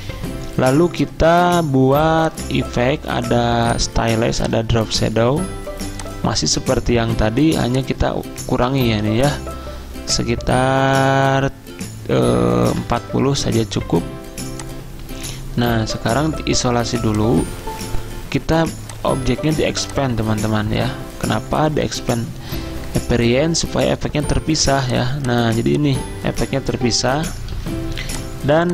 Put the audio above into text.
Lalu kita buat efek, ada stylize, ada drop shadow. Masih seperti yang tadi, hanya kita kurangi ya nih ya, sekitar 40 saja cukup. Nah sekarang isolasi dulu, kita objeknya di expand teman-teman ya. Kenapa di expand appearance? Supaya efeknya terpisah ya. Nah jadi ini efeknya terpisah, dan